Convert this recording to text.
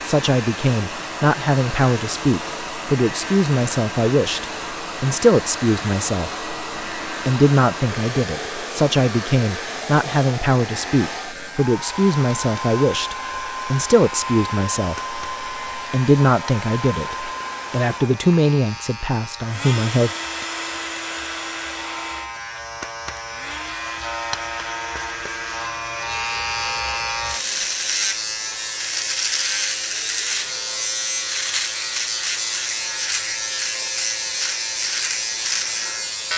Such I became, not having power to speak, for to excuse myself I wished, and still excused myself, and did not think I did it. Such I became, not having power to speak, for to excuse myself I wished, and still excused myself, and did not think I did it. And after the two maniacs had passed, on whom I held